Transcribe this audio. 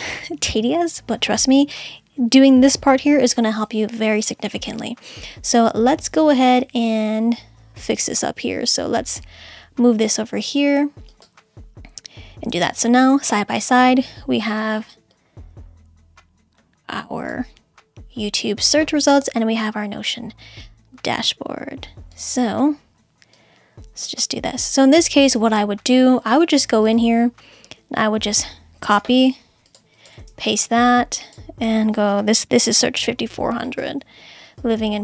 tedious, but trust me, doing this part here is going to help you very significantly. So let's go ahead and fix this up here. So let's move this over here and do that. So now side by side, we have our YouTube search results and we have our Notion dashboard. So let's just do this. So in this case, what I would do, I would just go in here and I would just copy, paste that, and go, this is search 5400, living in